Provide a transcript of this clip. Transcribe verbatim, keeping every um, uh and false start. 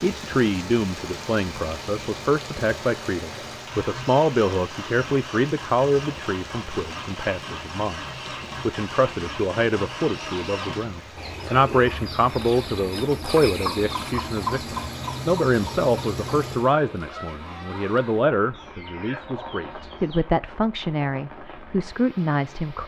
Each tree doomed to the slaying process was first attacked by Creedle. With a small billhook, he carefully freed the collar of the tree from twigs and patches of moss, which encrusted it to a height of a foot or two above the ground. An operation comparable to the little toilet of the executioner's victim. Snowberry himself was the first to rise the next morning, and when he had read the letter, his relief was great. With that functionary, who scrutinized him